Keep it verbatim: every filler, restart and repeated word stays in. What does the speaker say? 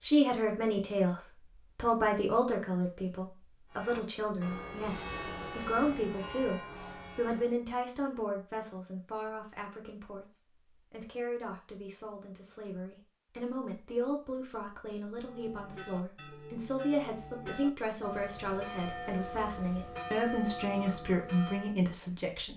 She had heard many tales, told by the older colored people, of little children, yes, of grown people too, who had been enticed on board vessels in far off African ports, and carried off to be sold into slavery. In a moment the old blue frock lay in a little heap on the floor, and Sylvia had slipped the pink dress over Estralla's head and was fastening it. Nerve and strain your spirit and bring it into subjection.